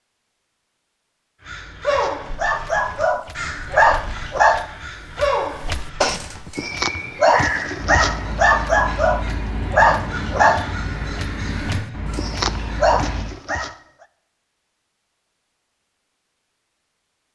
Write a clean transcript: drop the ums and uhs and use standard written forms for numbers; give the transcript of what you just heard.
(no speech)